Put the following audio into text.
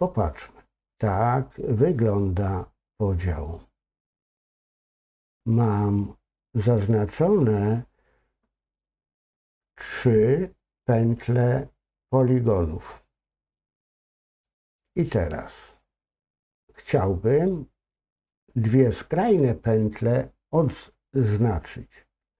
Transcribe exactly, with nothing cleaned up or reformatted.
Popatrzmy. Tak wygląda podział. Mam zaznaczone trzy pętle poligonów. I teraz chciałbym dwie skrajne pętle odznaczyć.